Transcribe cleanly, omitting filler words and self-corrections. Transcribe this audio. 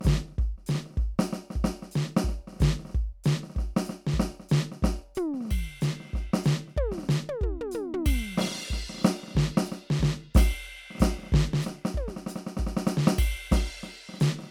(no speech)